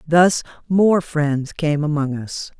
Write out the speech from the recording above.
Thus more friends came among us.